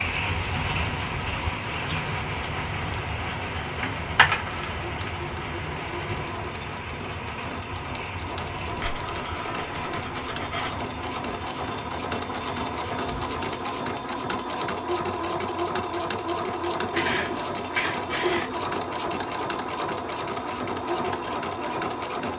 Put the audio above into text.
(no speech)